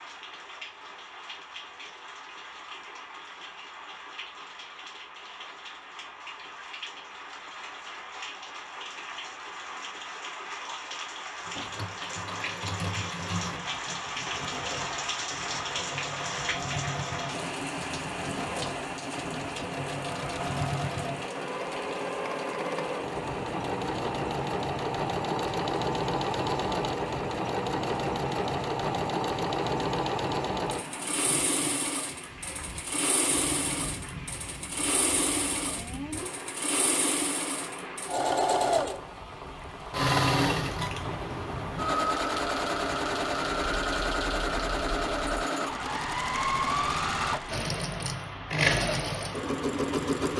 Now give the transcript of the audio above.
(no speech)